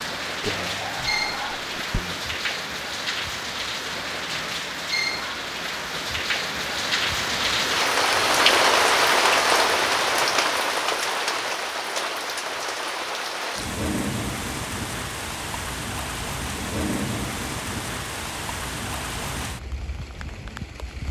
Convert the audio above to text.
(no speech)